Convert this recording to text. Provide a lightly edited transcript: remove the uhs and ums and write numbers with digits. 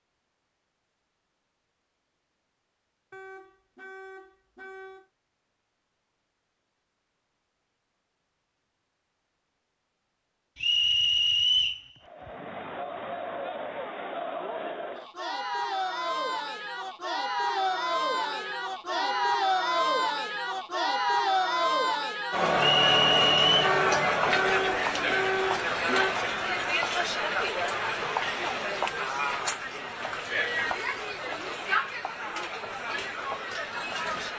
(no speech)